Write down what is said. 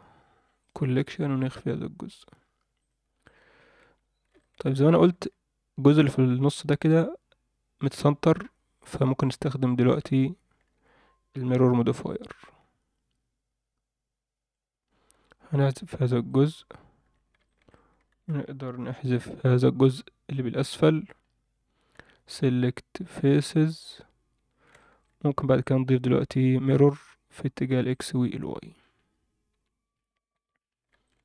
كولكشن ونخفي هذا الجزء. طيب زي ما انا قلت الجزء اللي في النص ده كده متسنتر، فممكن نستخدم دلوقتي الميرور موديفاير. هنحذف هذا الجزء، نقدر نحذف هذا الجزء اللي بالاسفل، select faces. ممكن بعد كده نضيف دلوقتي ميرور في اتجاه الاكس والواي.